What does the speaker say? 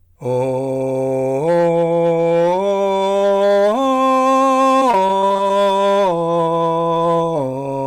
(no speech)